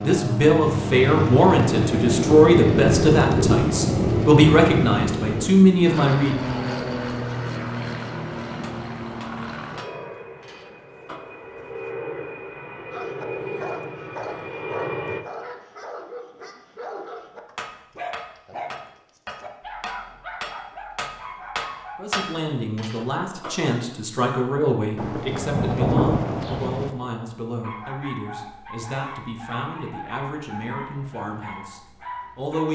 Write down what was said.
This bill of fare warranted to destroy the best of appetites will be recognized by too many of my readers. Crescent Landing was the last chance to strike a railway, except it belonged 12 miles below. My readers, is that to be found at the average American farmhouse. Although